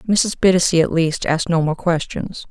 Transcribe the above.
Mrs. Bittacy, at least, asked no more questions.